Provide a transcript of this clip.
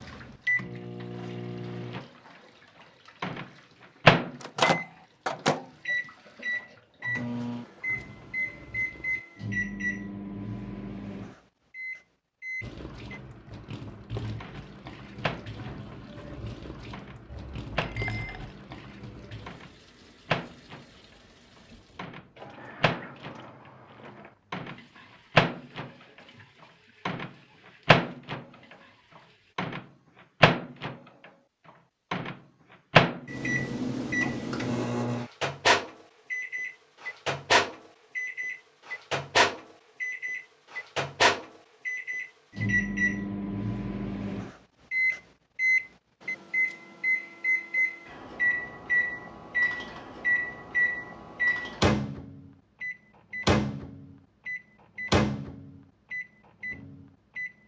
(no speech)